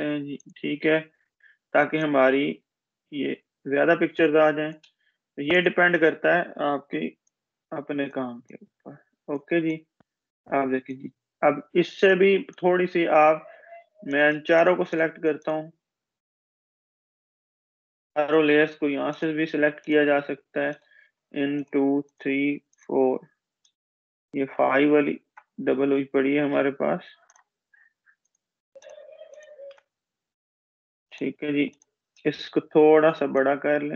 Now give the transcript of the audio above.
जी, ठीक है, ताकि हमारी ये ज़्यादा पिक्चर्स आ जाएं। तो ये डिपेंड करता है आपके अपने काम के ऊपर। ओके जी, आप देखिए जी, अब इससे भी थोड़ी सी मैं इन चारों को सिलेक्ट करता हूँ। चारों लेयर्स को यहाँ से भी सिलेक्ट किया जा सकता है। 1 2 3 4, ये 5 वाली डबल हुई पड़ी है हमारे पास। ठीक है जी, इसको थोड़ा सा बड़ा कर लें।